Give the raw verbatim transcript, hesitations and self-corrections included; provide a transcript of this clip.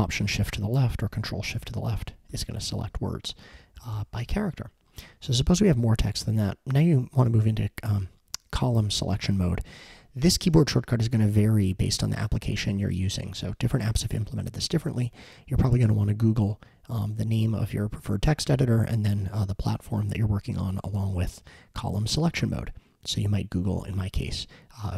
Option Shift to the left or Control Shift to the left is going to select words uh, by character. So suppose we have more text than that. Now you want to move into um, column selection mode. This keyboard shortcut is going to vary based on the application you're using. So different apps have implemented this differently. You're probably going to want to Google um, the name of your preferred text editor and then uh, the platform that you're working on along with column selection mode. So you might Google, in my case, uh,